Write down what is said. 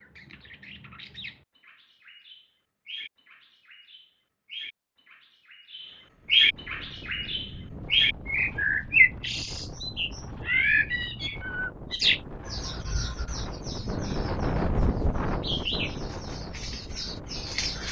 (no speech)